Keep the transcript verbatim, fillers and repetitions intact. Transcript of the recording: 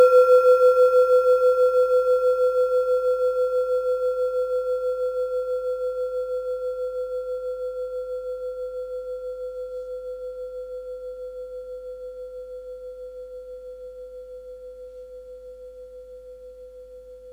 (no speech)